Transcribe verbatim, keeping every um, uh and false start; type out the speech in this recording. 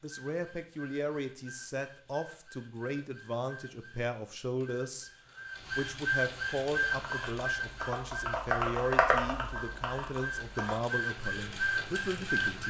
This rare peculiarity set off to great advantage a pair of shoulders which would have called up a blush of conscious inferiority into the countenance of the marble opponent, with little difficulty.